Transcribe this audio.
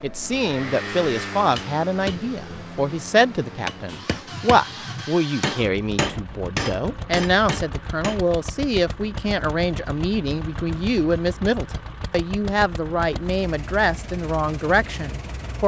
It seemed that Phileas Fogg had an idea, for he said to the captain, "What, will you carry me to Bordeaux?" "And now," said the colonel, "we'll see if we can't arrange a meeting between you and Miss Middleton. You have the right name addressed in the wrong direction, for